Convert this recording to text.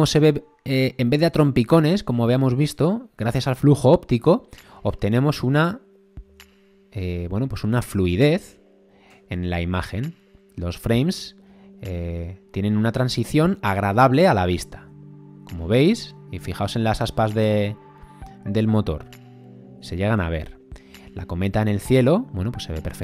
se ve, en vez de a trompicones, como habíamos visto, gracias al flujo óptico, obtenemos una, pues una fluidez en la imagen. Los frames tienen una transición agradable a la vista. Como veis, y fijaos en las aspas del motor, se llegan a ver. La cometa en el cielo, bueno, pues se ve perfectamente.